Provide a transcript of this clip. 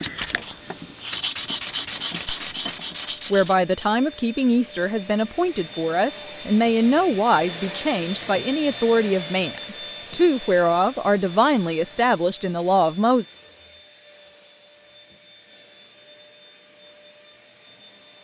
whereby the time of keeping Easter has been appointed for us, and may in no wise be changed by any authority of man, 2 whereof are divinely established in the law of Moses.